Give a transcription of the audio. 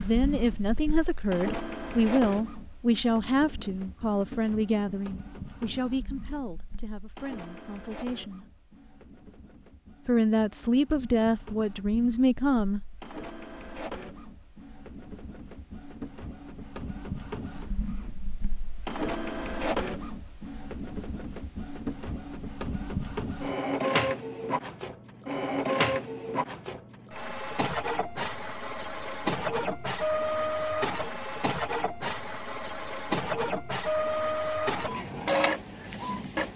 Then, if nothing has occurred, we shall have to call a friendly gathering. We shall be compelled to have a friendly consultation. For in that sleep of death, what dreams may come,